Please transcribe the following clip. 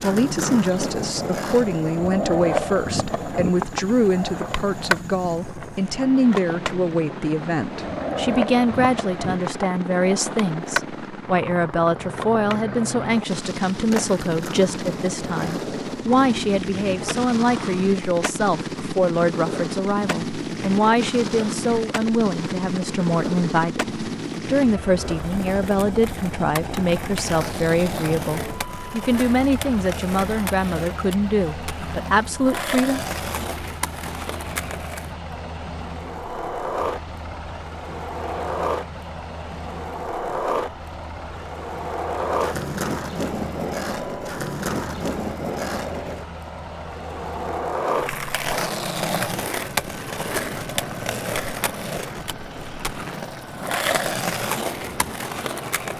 Mellitus and Justus accordingly went away first, and withdrew into the parts of Gaul, intending there to await the event. She began gradually to understand various things. Why Arabella Trefoil had been so anxious to come to Mistletoe just at this time. Why she had behaved so unlike her usual self before Lord Rufford's arrival, and why she had been so unwilling to have Mr. Morton invited. During the first evening, Arabella did contrive to make herself very agreeable. You can do many things that your mother and grandmother couldn't do, but absolute freedom?